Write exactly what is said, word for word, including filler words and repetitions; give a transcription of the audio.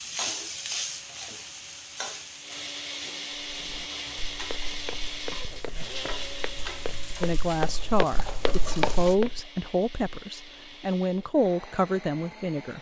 In a glass jar, put some cloves and whole peppers, and when cold, cover them with vinegar.